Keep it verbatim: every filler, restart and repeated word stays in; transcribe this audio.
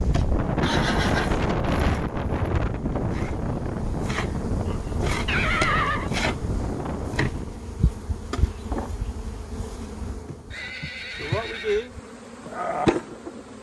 So what we do